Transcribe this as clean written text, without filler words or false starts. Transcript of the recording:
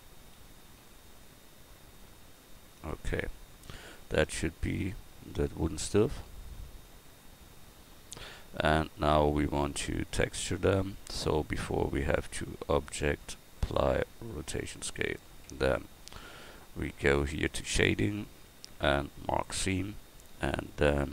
Okay, that should be that wooden stuff. And now we want to texture them, so before we have to object, apply rotation scale. Then we go here to shading and mark scene, and then